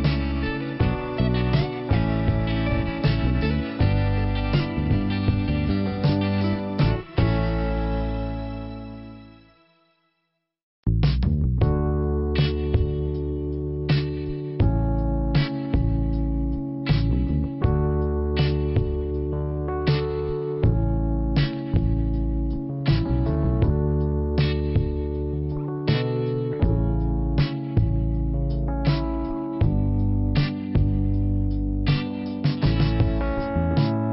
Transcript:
(no speech)